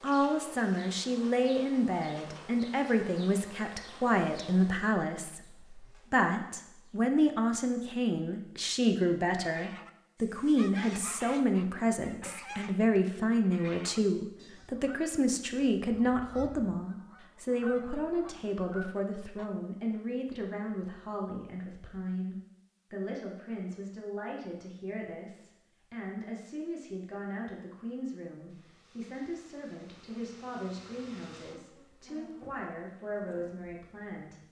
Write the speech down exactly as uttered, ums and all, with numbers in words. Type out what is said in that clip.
All summer she lay in bed, and everything was kept quiet in the palace. But when the autumn came, she grew better. The queen had so many presents, and very fine they were too, that the Christmas tree could not hold them all. So they were put on a table before the throne and wreathed around with holly and with pine. The little prince was delighted to hear this, and as soon as he had gone out of the queen's room, he sent a servant to his father's greenhouses to inquire for a rosemary plant.